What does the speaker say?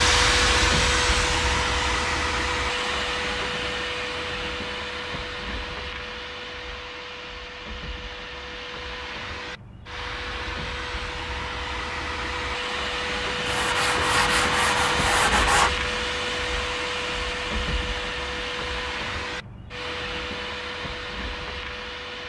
(no speech)